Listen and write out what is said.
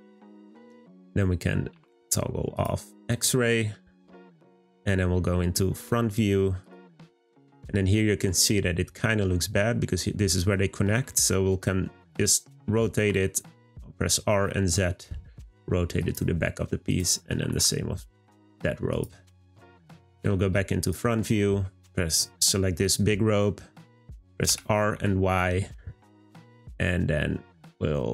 Then we can toggle off X-ray, and then we'll go into front view. And then here you can see that it kind of looks bad because this is where they connect. So we'll just rotate it, press R and Z, rotate it to the back of the piece, and then the same of that rope. Then we'll go back into front view, select this big rope, press R and Y, and then we'll